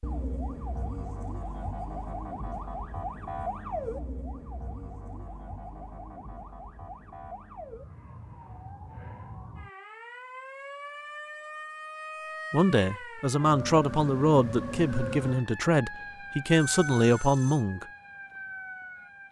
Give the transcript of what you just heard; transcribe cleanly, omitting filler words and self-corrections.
One day, as a man trod upon the road that Kib had given him to tread, he came suddenly upon Mung.